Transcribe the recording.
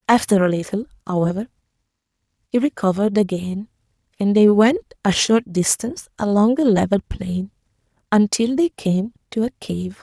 After a little, however, he recovered again, and they went a short distance along a level plain until they came to a cave.